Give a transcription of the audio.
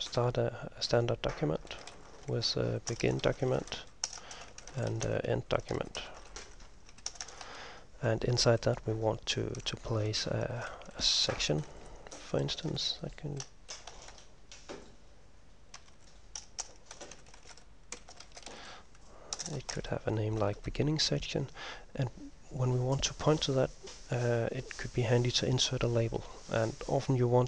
start a standard document with a begin document and an end document. And inside that we want to place a section, for instance. I can it could have a name like beginning section, and when we want to point to that, it could be handy to insert a label. And often you want